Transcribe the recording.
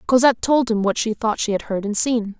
Cosette told him what she thought she had heard and seen.